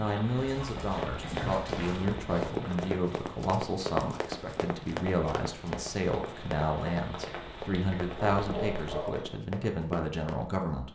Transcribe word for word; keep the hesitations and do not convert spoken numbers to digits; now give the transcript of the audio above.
Nine millions of dollars is thought to be a mere trifle in view of the colossal sum expected to be realized from the sale of canal lands, three hundred thousand acres of which had been given by the general government.